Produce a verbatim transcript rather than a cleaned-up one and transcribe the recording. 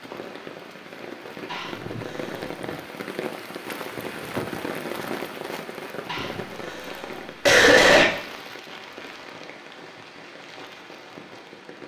(no speech)